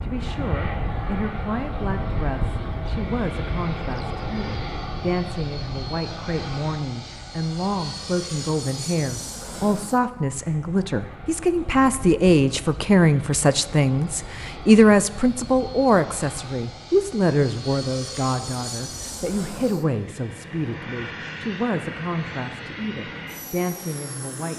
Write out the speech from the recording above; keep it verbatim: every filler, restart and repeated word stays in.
To be sure, in her quiet black dress, she was a contrast too, dancing in her white crepe mourning and long, floating golden hair, all softness and glitter. He's getting past the age for caring for such things, either as principal or accessory. Whose letters were those, goddaughter, that you hid away so speedily? She was a contrast to Edith, dancing in her white